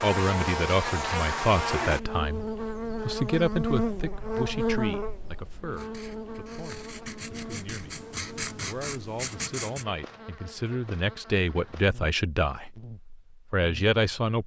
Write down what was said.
All the remedy that offered to my thoughts at that time was to get up into a thick bushy tree, like a fir, with thorns between near me, where I resolved to sit all night and consider the next day what death I should die; for as yet I saw no